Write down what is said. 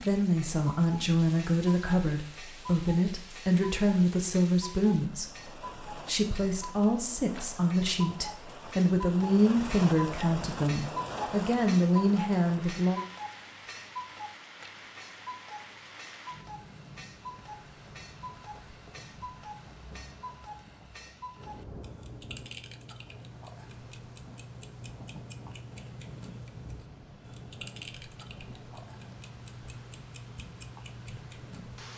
Then they saw Aunt Joanna go to the cupboard, open it, and return with the silver spoons. She placed all 6 on the sheet, and with a lean finger counted them. Again the lean hand with long